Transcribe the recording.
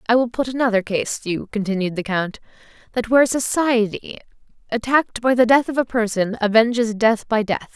I will put another case to you," continued the Count, "that where society, attacked by the death of a person, avenges death by death,